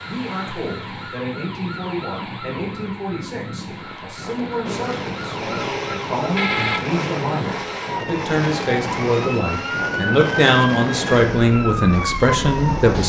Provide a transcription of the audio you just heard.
We are told that in 1841 and 1846, a similar substance, falling in Asia Minor, turned his face toward the light and looked down on the stripling with an expression that was